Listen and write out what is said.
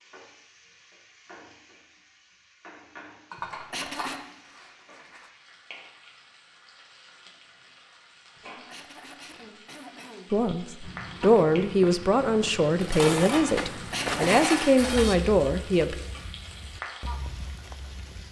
Dormed, he was brought on shore to pay me a visit, and as he came through my door, he